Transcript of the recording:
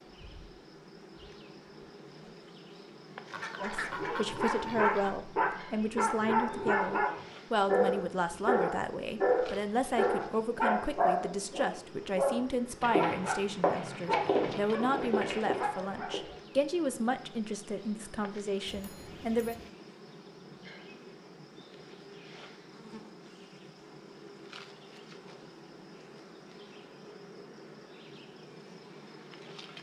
which fitted her well, and which was lined with yellow. Well, the money would last longer that way, but unless I could overcome quickly the distrust which I seemed to inspire in station masters, there would not be much left for lunch. Genji was much interested in this conversation, and the rest.